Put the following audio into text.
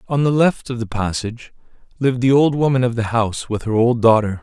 On the left of the passage lived the old woman of the house with her old daughter.